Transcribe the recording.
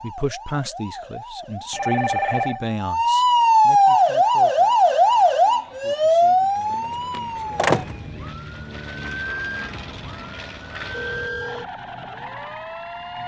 We pushed past these cliffs into streams of heavy bay ice, making full progress as we proceeded the lanes between scales.